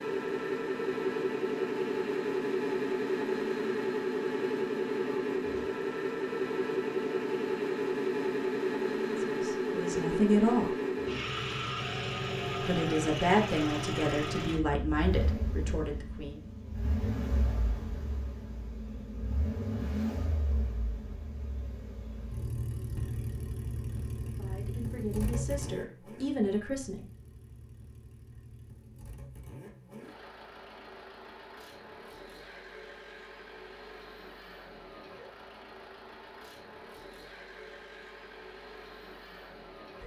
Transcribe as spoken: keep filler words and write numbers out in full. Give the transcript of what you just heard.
It's nothing at all. But it is a bad thing altogether to be light-minded, retorted the queen. Pride in forgetting his sister, even at a christening.